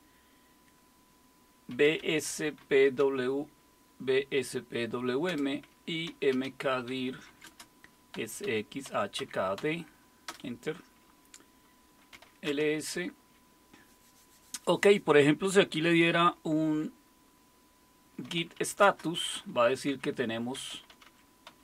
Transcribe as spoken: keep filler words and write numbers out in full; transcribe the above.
B S P W, B S P W M y M K D I R S X H K D, enter, L S. Ok, por ejemplo, si aquí le diera un git status, va a decir que tenemos